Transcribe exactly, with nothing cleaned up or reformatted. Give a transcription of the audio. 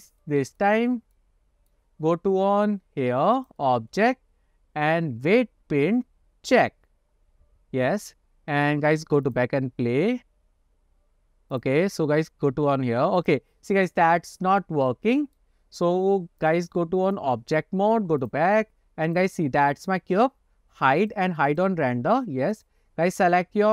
this time. Go to on here, object and weight print check. Yes, and guys go to back and play. Okay, so guys go to on here. Okay, see guys, that's not working. So guys go to on object mode, go to back, and guys see that's my cube, hide and hide on render. Yes, guys select your